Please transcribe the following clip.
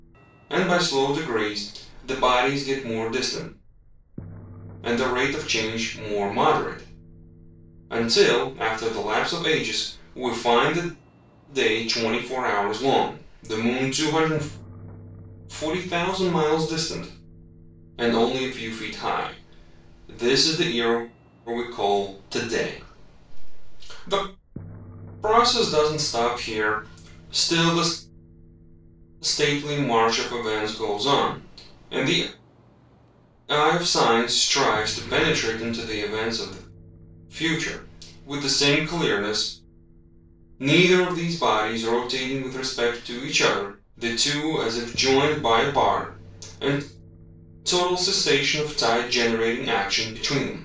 And by slow degrees, the bodies get more distant, and the rate of change more moderate, until, after the lapse of ages, we find the day 24 hours long, the moon 240,000 miles distant, and only a few feet high. This is the era we call today. The process doesn't stop here. Still, the stately march of events goes on, and the eye of science strives to penetrate into the events of the future with the same clearness. Neither of these bodies rotating with respect to each other, the two as if joined by a bar, and total cessation of tide generating action between them.